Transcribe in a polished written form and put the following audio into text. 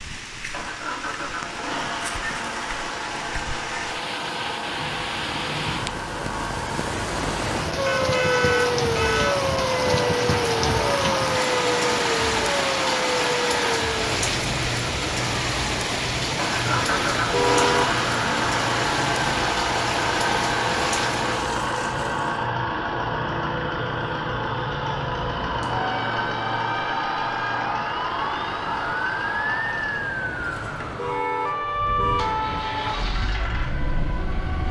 (no speech)